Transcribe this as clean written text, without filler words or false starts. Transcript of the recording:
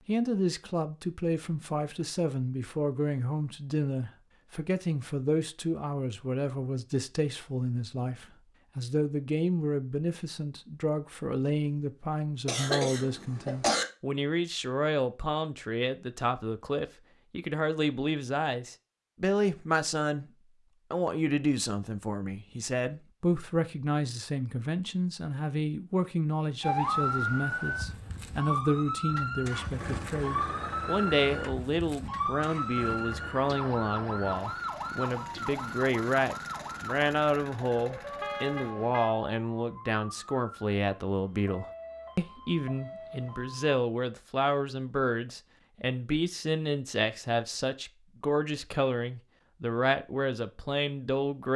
He entered his club to play from 5 to 7 before going home to dinner, forgetting for those 2 hours whatever was distasteful in his life, as though the game were a beneficent drug for allaying the pangs of moral discontent. When he reached the royal palm tree at the top of the cliff, he could hardly believe his eyes. "Billy, my son, I want you to do something for me," he said. Both recognized the same conventions and have a working knowledge of each other's methods and of the routine of their respective trades. One day, a little brown beetle was crawling along the wall when a big gray rat ran out of a hole in the wall and looked down scornfully at the little beetle. Even in Brazil, where the flowers and birds and beasts and insects have such gorgeous coloring, the rat wears a plain dull gray